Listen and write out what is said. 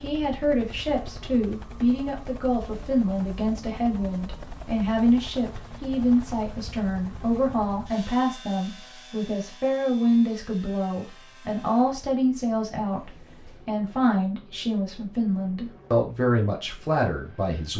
He had heard of ships, too, beating up the Gulf of Finland against a head wind, and having a ship heave in sight astern, overhaul and pass them with as fair a wind as could blow, and all studding sails out, and find she was from Finland. He felt very much flattered by his wit.